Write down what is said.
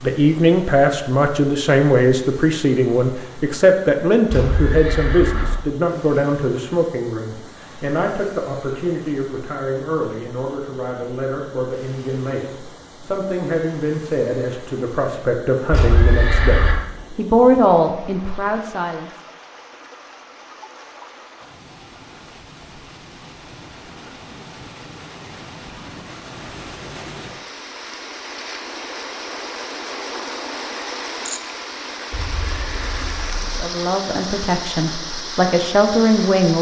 The evening passed much in the same way as the preceding one, except that Linton, who had some business, did not go down to the smoking room, and I took the opportunity of retiring early in order to write a letter for the Indian mail, something having been said as to the prospect of hunting the next day. He bore it all in proud silence. Of love and protection, like a sheltering wing